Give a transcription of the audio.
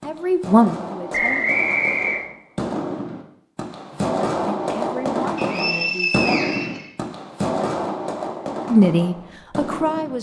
Every woman who attended knitting, a cry was